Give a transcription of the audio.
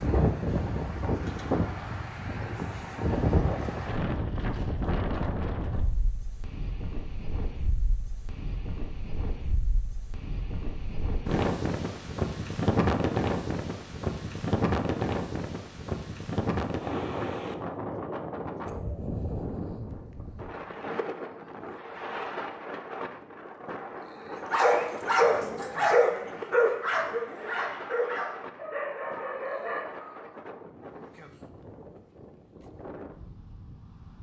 Go.